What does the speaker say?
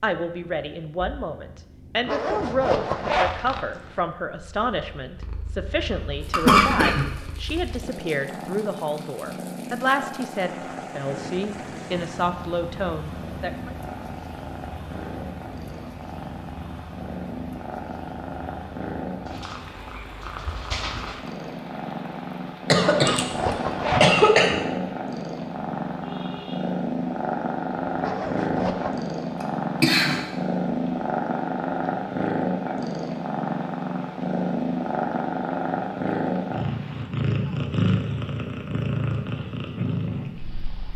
I will be ready in 1 moment. And before Rose could recover from her astonishment sufficiently to reply, she had disappeared through the hall door. At last he said, "Elsie," in a soft, low tone that